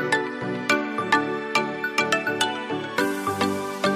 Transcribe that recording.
(no speech)